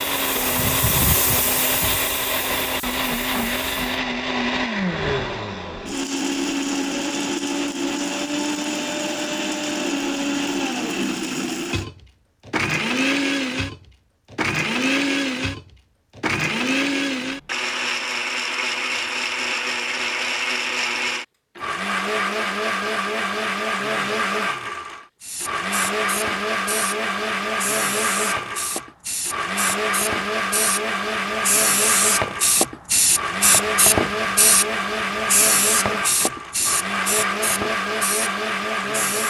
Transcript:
(no speech)